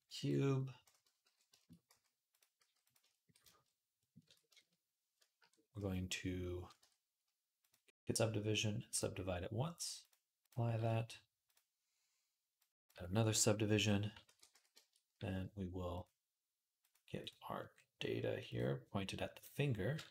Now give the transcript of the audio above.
cube we're going to get subdivision and subdivide it once. Apply that. Add another subdivision. Then we will get our data here pointed at the finger.